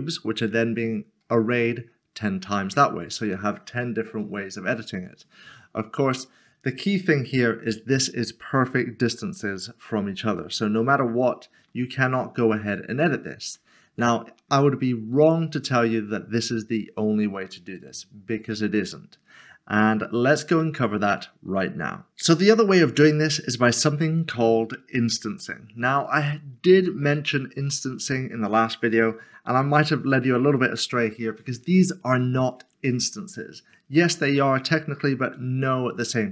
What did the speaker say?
which are then being arrayed 10 times that way. So you have 10 different ways of editing it. Of course, the key thing here is this is perfect distances from each other. So no matter what, you cannot go ahead and edit this. Now, I would be wrong to tell you that this is the only way to do this, because it isn't. And let's go and cover that right now. So the other way of doing this is by something called instancing. Now, I did mention instancing in the last video, and I might have led you a little bit astray here because these are not instances. Yes, they are technically, but no at the same